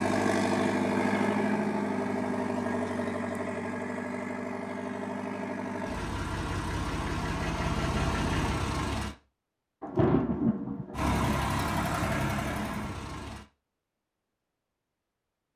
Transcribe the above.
(no speech)